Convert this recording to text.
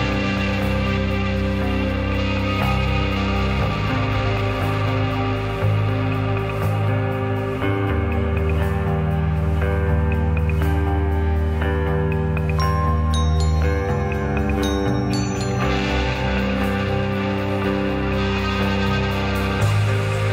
(no speech)